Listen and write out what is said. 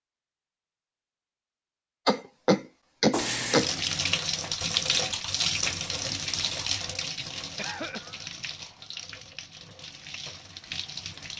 (no speech)